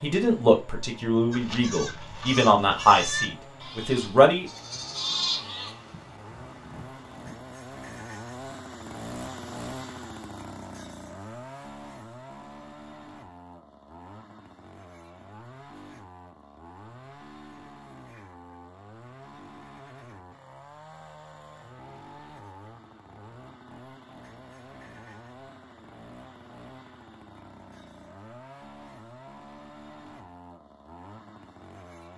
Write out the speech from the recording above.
He didn't look particularly regal, even on that high seat, with his ruddy...